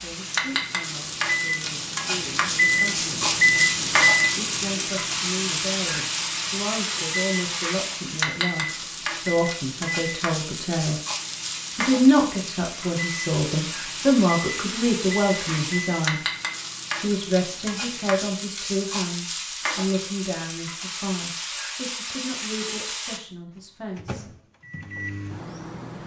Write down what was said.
The street camera video this goes back to me the parents who answered almost reluctantly at last, so often had they told the tale. He did not get up when he saw them, though Margaret could read the welcome in his eye. He was resting his head on his 2 hands and looking down into the fire, so she could not read the expression on his face.